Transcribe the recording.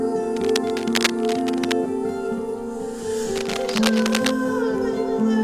(no speech)